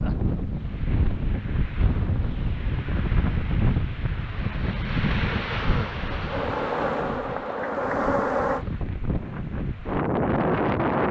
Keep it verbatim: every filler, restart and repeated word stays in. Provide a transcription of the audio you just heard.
(no speech)